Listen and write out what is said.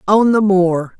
On the moor.